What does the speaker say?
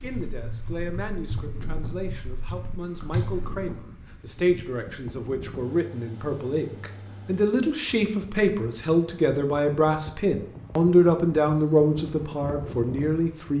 In the desk lay a manuscript translation of Hauptmann's Michael Kramer, the stage directions of which were written in purple ink, and a little sheaf of papers held together by a brass pin, wandered up and down the roads of the park for nearly 3